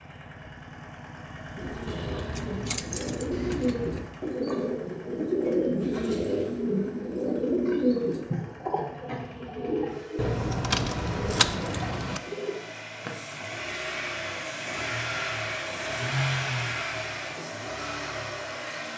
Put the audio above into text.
(no speech)